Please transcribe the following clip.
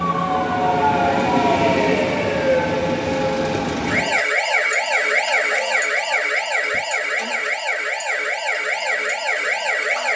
(no speech)